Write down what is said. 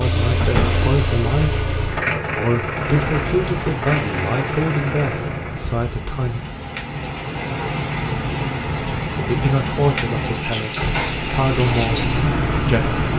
like the poison ivy, or with her beautiful body like golden bell beside the tiny the inner courtyard of the palace of Pardomon, Jeddah.